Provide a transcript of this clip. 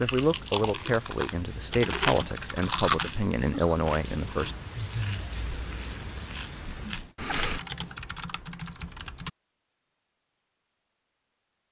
But if we look a little carefully into the state of politics and public opinion in Illinois in the first